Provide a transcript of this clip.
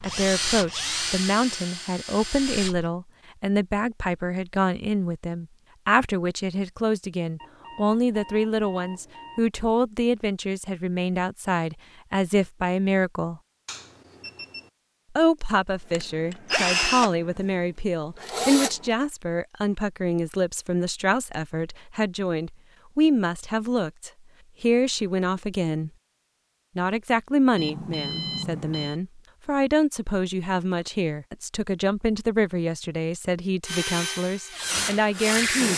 At their approach, the mountain had opened a little, and the bagpiper had gone in with them, after which it had closed again. Only the 3 little ones who told the adventures had remained outside, as if by a miracle. "Oh, Papa Fisher!" cried Polly with a merry peal, in which Jasper, unpuckering his lips from the Strauss effort, had joined. "We must have looked." Here she went off again. "Not exactly money, ma'am," said the man, "for I don't suppose you have much here. Took a jump into the river yesterday," said he to the counselors, "and I guarantee